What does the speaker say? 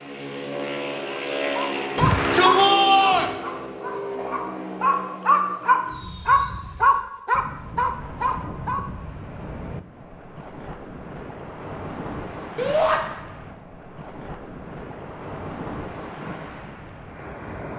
(no speech)